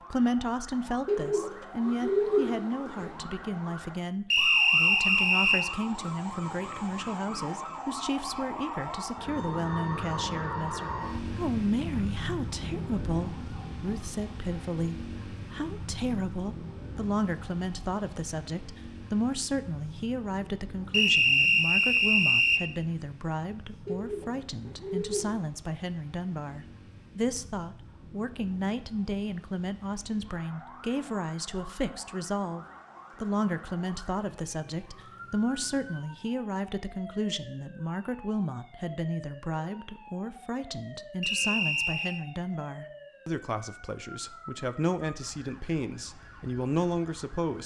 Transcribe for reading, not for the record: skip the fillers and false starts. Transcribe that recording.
Clement Austin felt this, and yet he had no heart to begin life again, though tempting offers came to him from great commercial houses, whose chiefs were eager to secure the well-known cashier of Messer. "Oh, Mary, how terrible!" Ruth said pitifully. "How terrible!" The longer Clement thought of the subject, the more certainly he arrived at the conclusion that Margaret Wilmot had been either bribed or frightened into silence by Henry Dunbar. This thought, working night and day in Clement Austin's brain, gave rise to a fixed resolve. The longer Clement thought of the subject, the more certainly he arrived at the conclusion that Margaret Wilmot had been either bribed or frightened into silence by Henry Dunbar. "Other class of pleasures, which have no antecedent pains, and you will no longer suppose